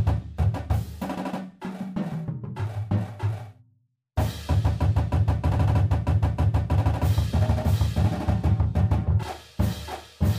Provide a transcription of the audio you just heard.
(no speech)